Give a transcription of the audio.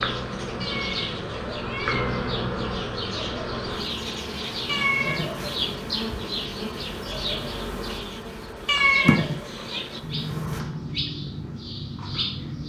(no speech)